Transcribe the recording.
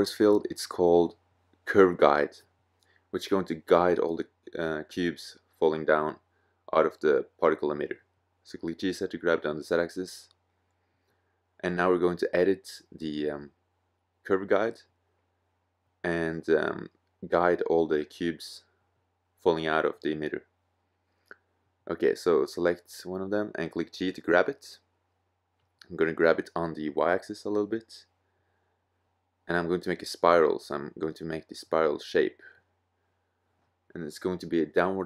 field, it's called curve guide, which is going to guide all the cubes falling down out of the particle emitter. So click G set to grab down the z-axis, and now we're going to edit the curve guide and guide all the cubes falling out of the emitter. Okay, so select one of them and click G to grab it. I'm going to grab it on the y-axis a little bit, and I'm going to make a spiral, so I'm going to make the spiral shape, and it's going to be a downward